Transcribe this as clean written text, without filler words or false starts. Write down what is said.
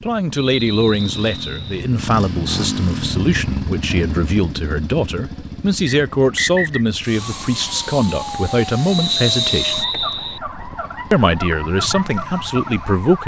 Replying to Lady Loring's letter, the infallible system of solution which she had revealed to her daughter, Mrs. Eyrecourt solved the mystery of the priest's conduct without a moment's hesitation. "There, my dear, there is something absolutely provoking